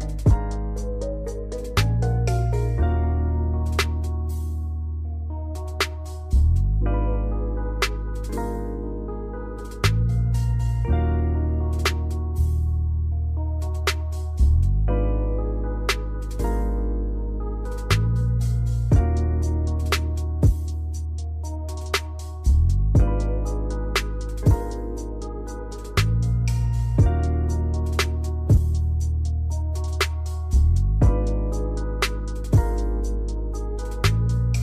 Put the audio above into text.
(no speech)